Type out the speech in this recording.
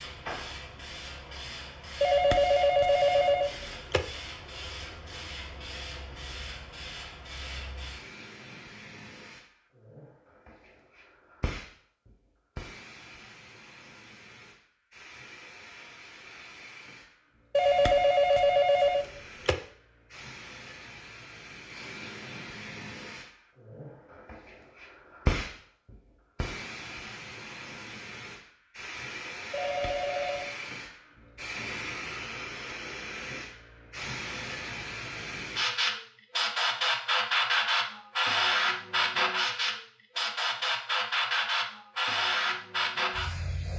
(no speech)